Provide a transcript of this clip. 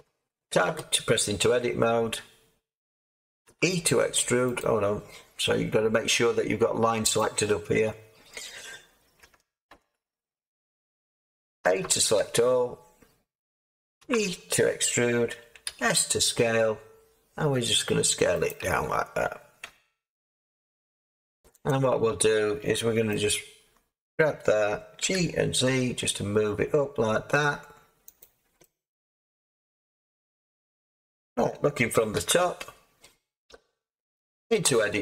Tab to press into edit mode. E to extrude. Oh no, so you've got to make sure that you've got line selected up here. A to select all. E to extrude. S to scale. And we're just going to scale it down like that. And what we'll do is we're going to just grab that G and Z just to move it up like that. Right, looking from the top into edit